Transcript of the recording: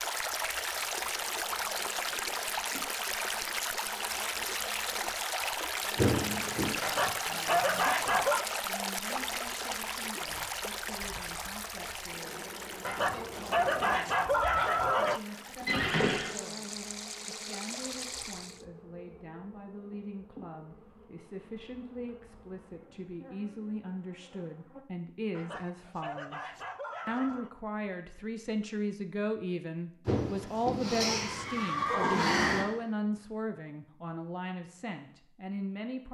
Is sufficiently explicit to be easily understood, and is as follows. Sound required 3 centuries ago even was all the better esteemed for being slow and unswerving on a line of scent, and in many parts